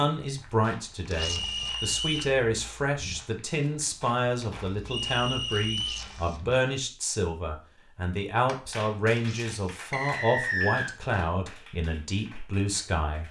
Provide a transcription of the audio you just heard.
The sun is bright today, the sweet air is fresh, the tin spires of the little town of Brie are burnished silver, and the Alps are ranges of far-off white cloud in a deep blue sky.